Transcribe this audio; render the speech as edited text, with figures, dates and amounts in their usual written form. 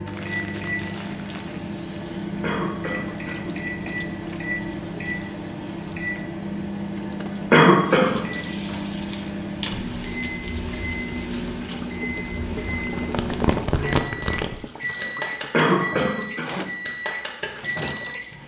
(no speech)